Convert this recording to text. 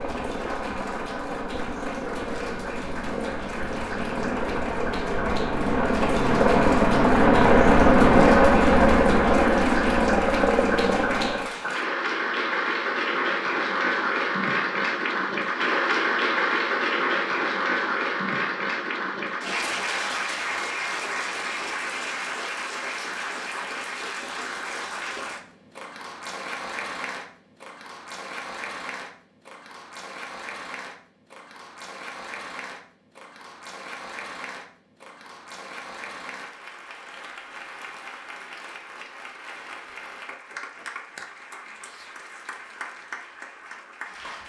(no speech)